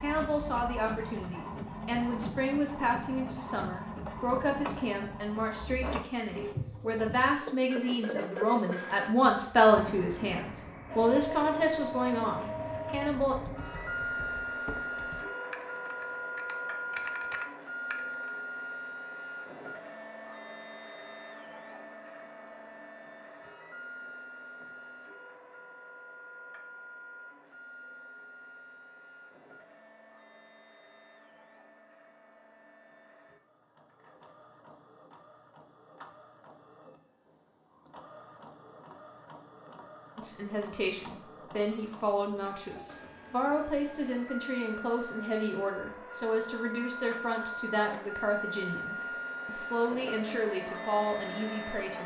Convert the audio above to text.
Hannibal saw the opportunity, and when spring was passing into summer, broke up his camp and marched straight to Cannae, where the vast magazines of the Romans at once fell into his hands. While this contest was going on, Hannibal in hesitation. Then he followed Malchus. Varro placed his infantry in close and heavy order, so as to reduce their front to that of the Carthaginians, slowly and surely to fall an easy prey to